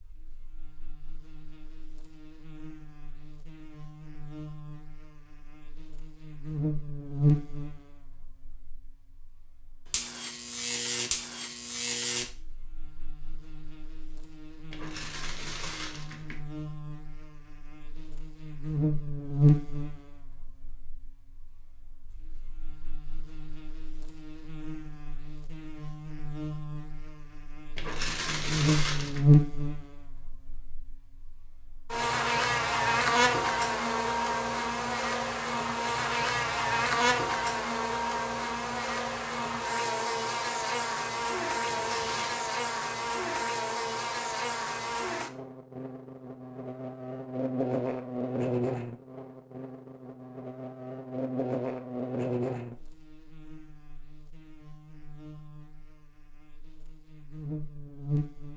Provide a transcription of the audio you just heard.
(no speech)